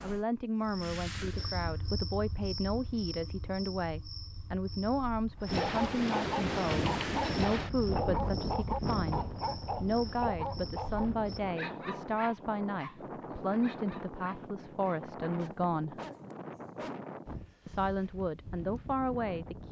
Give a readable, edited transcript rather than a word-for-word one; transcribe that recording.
A relenting murmur went through the crowd, but the boy paid no heed as he turned away, and with no arms but his hunting knife and bow, no food but such as he could find, no guide but the sun by day, the stars by night, plunged into the pathless forest and was gone. The silent wood, and though far away, the